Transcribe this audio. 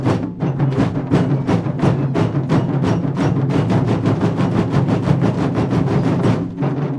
(no speech)